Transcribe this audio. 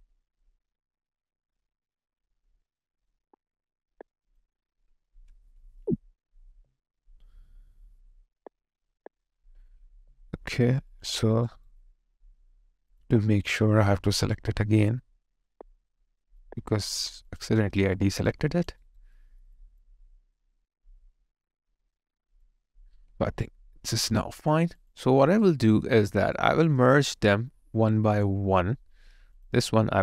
Okay, so to make sure I have to select it again because accidentally I deselected it. I think this is now fine. So what I will do is that I will merge them one by one. This one I